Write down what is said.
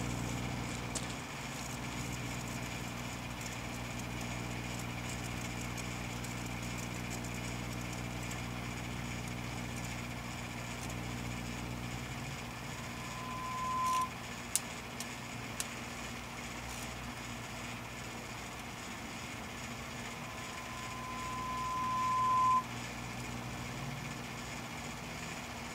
(no speech)